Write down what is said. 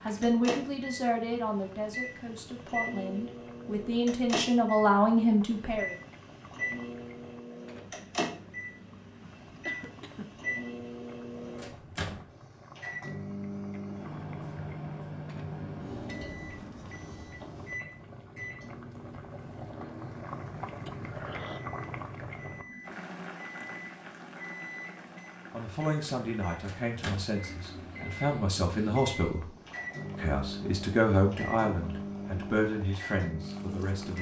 has been wickedly deserted on the desert coast of Portland with the intention of allowing him to perish. On the following Sunday night I came to my senses and found myself in the hospital. House is to go home to Ireland and burden his friends for the rest of